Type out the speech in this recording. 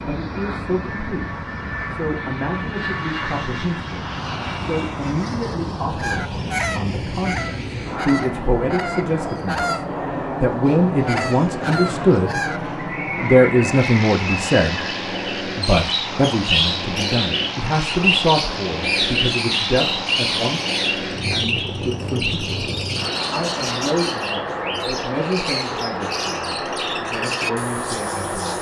And it feels so clean. So imagine it should be comprehensive, so immediately operating on the concept through its poetic suggestiveness, that when it is once understood, there is nothing more to be said, but everything to be done. It has to be sought for because of its depth at once and its simplicity. I am loath that measure things by this way, when you say